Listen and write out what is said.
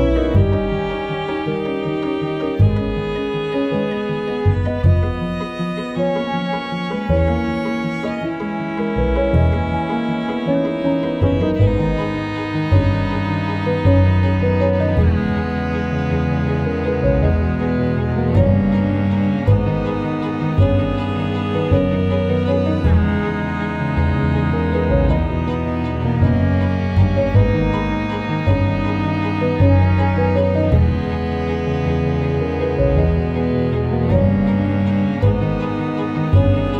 (no speech)